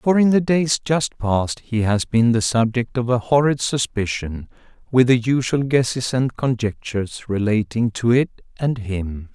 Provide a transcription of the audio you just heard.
For in the days just past he has been the subject of a horrid suspicion, with the usual guesses and conjectures relating to it and him.